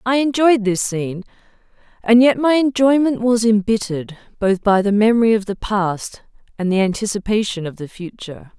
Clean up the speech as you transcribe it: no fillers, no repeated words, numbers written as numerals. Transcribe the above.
I enjoyed this scene, and yet my enjoyment was embittered both by the memory of the past and the anticipation of the future.